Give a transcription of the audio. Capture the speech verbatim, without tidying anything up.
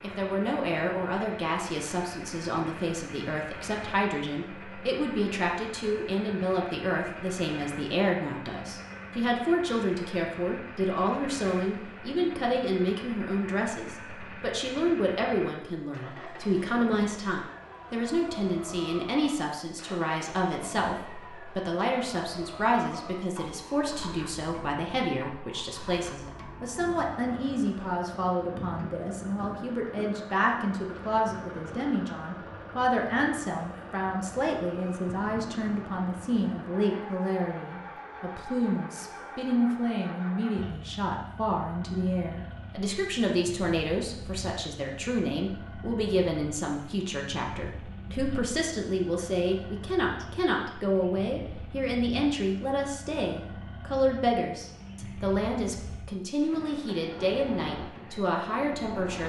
If there were no air or other gaseous substances on the face of the Earth except hydrogen, it would be attracted to and envelop the Earth the same as the air now does. She had four children to care for, did all her sewing, even cutting and making her own dresses. But she learned what everyone can learn, to economize time. There is no tendency in any substance to rise of itself, but the lighter substance rises because it is forced to do so by the heavier, which displaces it. A somewhat uneasy pause followed upon this, and while Hubert edged back into the closet with his demijohn, Father Anselm frowned slightly as his eyes turned upon the scene of late hilarity. A plume of spitting flame immediately shot far into the air. A description of these tornadoes, for such is their true name, will be given in some future chapter. Who persistently will say, "We cannot, cannot go away. Here in the entry, let us stay. Colored beggars." The land is continually heated day and night to a higher temperature